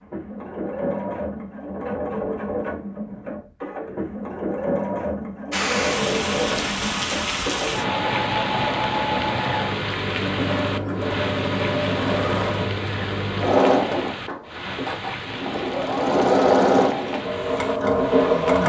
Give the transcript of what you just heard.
(no speech)